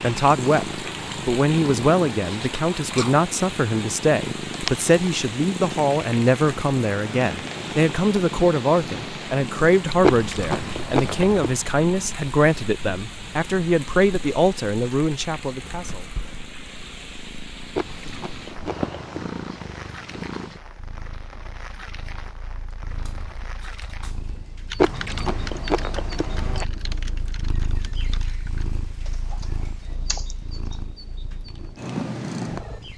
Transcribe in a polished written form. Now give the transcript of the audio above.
And Tot wept. But when he was well again, the Countess would not suffer him to stay, but said he should leave the hall and never come there again. They had come to the court of Arthur, and had craved harbourage there, and the king of his kindness had granted it them, after he had prayed at the altar in the ruined chapel of the castle.